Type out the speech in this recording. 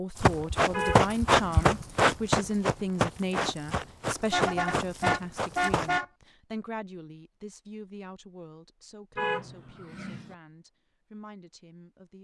or thought for the divine charm which is in the things of nature, especially after a fantastic dream. Then gradually this view of the outer world, so calm, so pure, so grand, reminded him of the